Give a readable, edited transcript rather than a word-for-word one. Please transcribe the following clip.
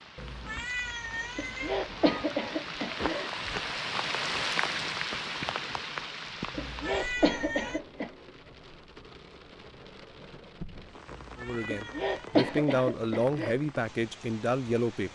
Over again, lifting down a long heavy package in dull yellow paper.